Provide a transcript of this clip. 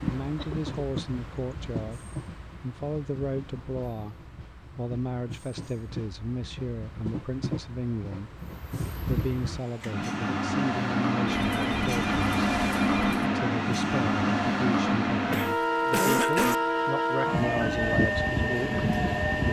He mounted his horse in the courtyard and followed the road to Blois, while the marriage festivities of Monsieur and the Princess of England were being celebrated with exceeding animation by the courtiers, to the despair of the Grecian people. The people, not recognising Laertes' walk,